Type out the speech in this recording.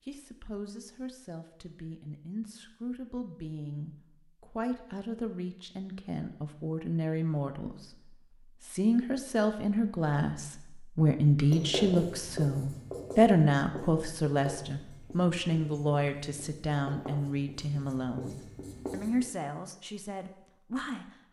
he supposes herself to be an inscrutable being, quite out of the reach and ken of ordinary mortals. Seeing herself in her glass, where indeed she looks so. Better now, quoth Sir Leicester, motioning the lawyer to sit down and read to him alone. Trimming her sails, she said, Why,